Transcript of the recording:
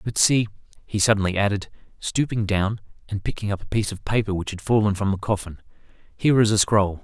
But see," he suddenly added, stooping down and picking up a piece of paper which had fallen from the coffin, "here is a scroll.